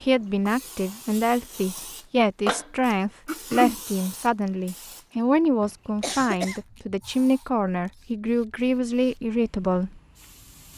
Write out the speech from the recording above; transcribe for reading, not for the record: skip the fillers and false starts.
He had been active and healthy, yet his strength left him suddenly, and when he was confined to the chimney corner, he grew grievously irritable.